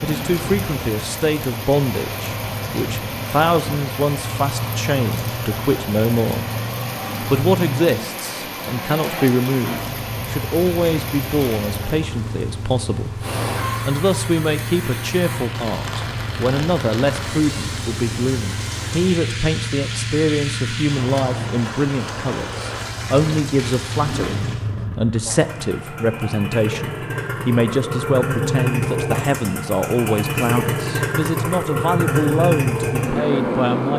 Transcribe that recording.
It is too frequently a state of bondage, which thousands once fast chained to quit no more. But what exists, and cannot be removed, should always be borne as patiently as possible, and thus we may keep a cheerful heart, when another less prudent will be gloomy. He that paints the experience of human life in brilliant colours only gives a flattering and deceptive representation. He may just as well pretend that the heavens are always cloudless. Is it not a valuable loan to be paid by a